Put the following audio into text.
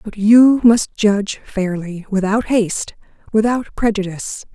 But you must judge fairly, without haste, without prejudice.